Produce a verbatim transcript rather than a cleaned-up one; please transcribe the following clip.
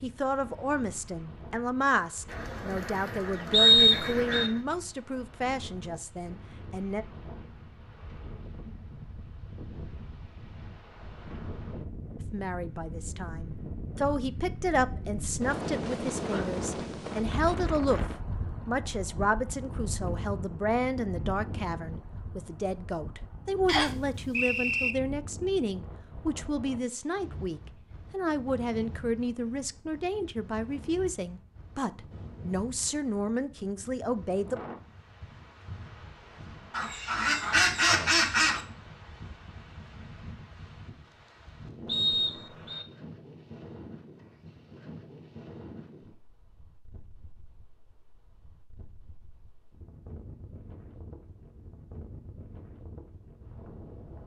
He thought of Ormiston and Lamask. No doubt they were going and cooing in most approved fashion just then, and ne married by this time. So he picked it up and snuffed it with his fingers and held it aloof, much as Robinson Crusoe held the brand in the dark cavern with the dead goat. They would have let you live until their next meeting, which will be this night week, and I would have incurred neither risk nor danger by refusing. But no Sir Norman Kingsley obeyed the...